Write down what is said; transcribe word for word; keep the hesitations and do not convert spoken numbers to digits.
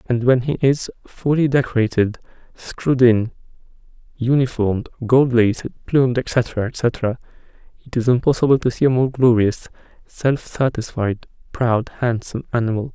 And when he is fully decorated, screwed in, uniformed, gold-laced, plumed, et cetera, et cetera, it is impossible to see a more glorious, self-satisfied, proud, handsome animal.